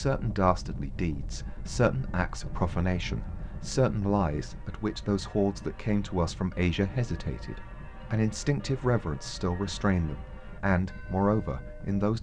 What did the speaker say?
certain dastardly deeds, certain acts of profanation, certain lies at which those hordes that came to us from Asia hesitated. An instinctive reverence still restrained them, and, moreover, in those